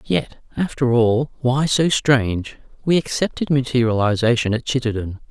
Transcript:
Yet, after all, why so strange? We accepted materialization at Chittenden.